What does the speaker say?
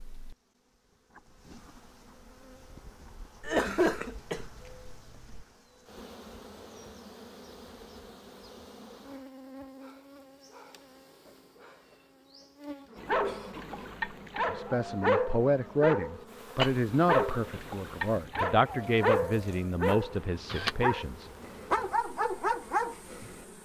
Specimen of poetic writing, but it is not a perfect work of art. The doctor gave up visiting the most of his sick patients.